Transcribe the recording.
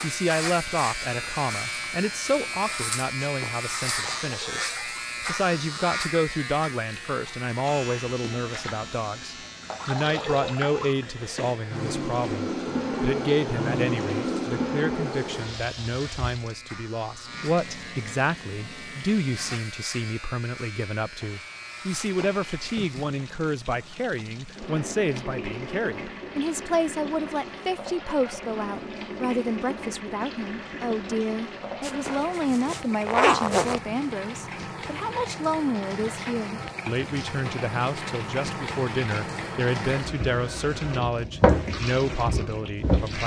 You see, I left off at a comma, and it's so awkward not knowing how the sentence finishes. Besides, you've got to go through Dogland first, and I'm always a little nervous about dogs. The knight brought no aid to the solving of this problem, but it gave him, at any rate, the clear conviction that no time was to be lost. What, exactly, do you seem to see me permanently given up to? You see, whatever fatigue one incurs by carrying, one saves by being carried. In his place, I would have let 50 posts go out, rather than breakfast without him. Oh dear, it was lonely enough in my watching of Lord Ambrose, but how much lonelier it is here. Late return to the house till just before dinner, there had been to Darrow's certain knowledge no possibility of a